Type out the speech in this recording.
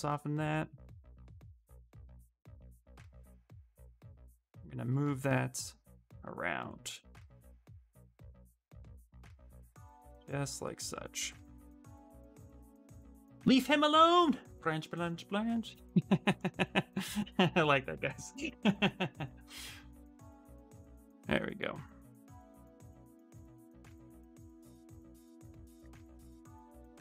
soften that. I'm going to move that around. Just like such. Leave him alone! Blanche, Blanche, Blanche. I like that, guys. There we go.